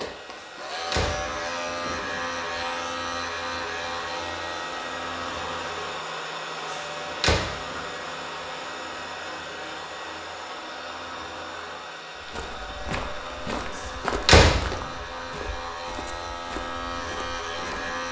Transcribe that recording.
(no speech)